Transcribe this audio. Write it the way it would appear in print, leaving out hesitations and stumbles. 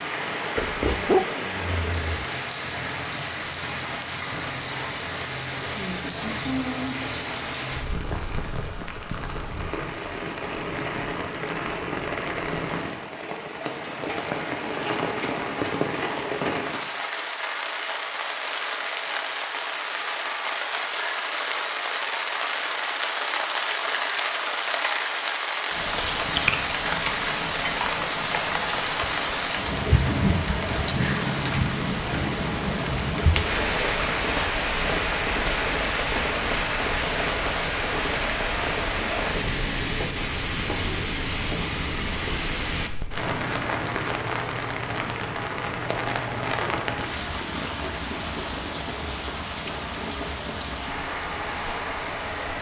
(no speech)